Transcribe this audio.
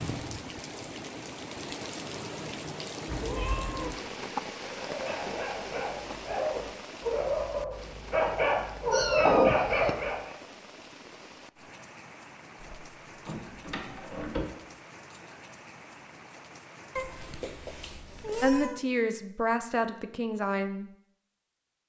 And the tears burst out of the king's eyes.